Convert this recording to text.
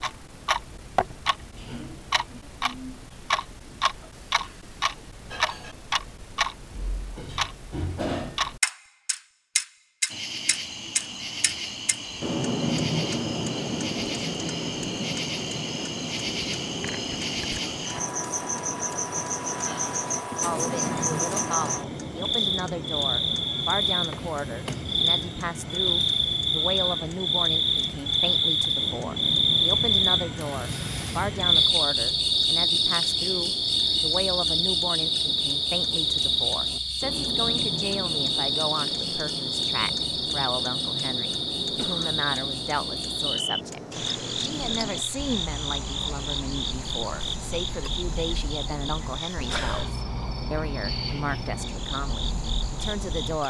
Into a little hall. He opened another door, far down the corridor, and as he passed through, the wail of a newborn infant came faintly to the fore. He opened another door, far down the corridor, and as he passed through, the wail of a newborn infant came faintly to the fore. Says he's going to jail me if I go onto the Perkins track, growled Uncle Henry, to whom the matter was doubtless a sore subject. She had never seen men like these lumbermen eat before, save for the few days she had been at Uncle Henry's house. Barrier remarked Esther calmly. He turned to the door,